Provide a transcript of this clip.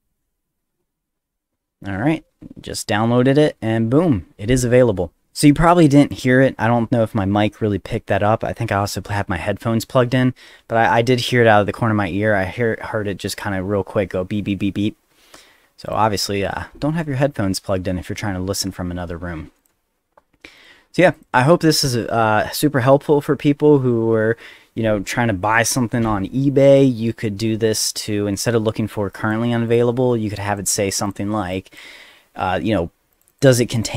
Alright, just downloaded it, and boom, it is available. So you probably didn't hear it. I don't know if my mic really picked that up. I think I also have my headphones plugged in, but I did hear it out of the corner of my ear. I heard it just kind of real quick go beep, beep, beep, beep. So obviously, don't have your headphones plugged in if you're trying to listen from another room. So yeah, I hope this is super helpful for people who are, you know, trying to buy something on eBay. You could do this to, instead of looking for currently unavailable, you could have it say something like, you know, does it contain